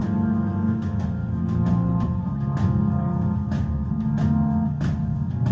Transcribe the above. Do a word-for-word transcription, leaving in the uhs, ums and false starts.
(no speech)